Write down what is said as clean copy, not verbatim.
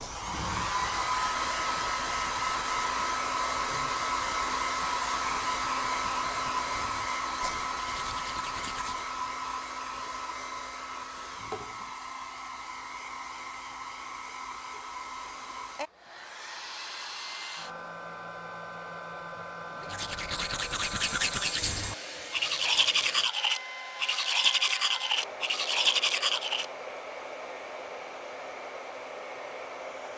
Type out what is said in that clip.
(no speech)